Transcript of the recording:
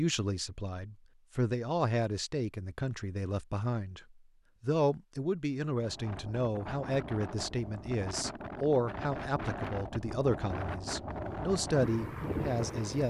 usually supplied, for they all had a stake in the country they left behind. Though it would be interesting to know how accurate this statement is, or how applicable to the other colonies. No study has as yet